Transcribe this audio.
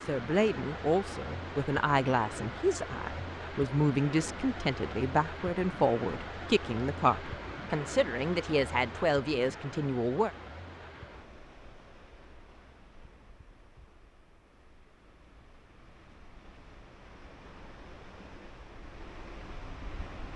Sir Bladen, also, with an eyeglass in his eye, was moving discontentedly backward and forward, kicking the carpet. Considering that he has had 12 years' continual work.